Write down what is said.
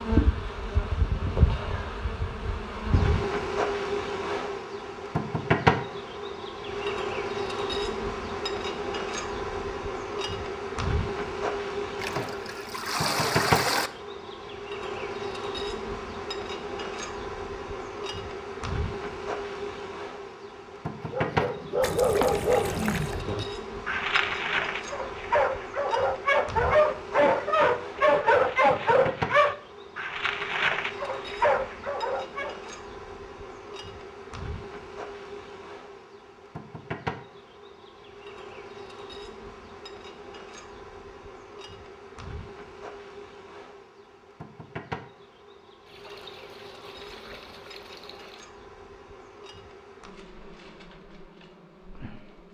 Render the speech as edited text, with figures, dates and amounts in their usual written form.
(no speech)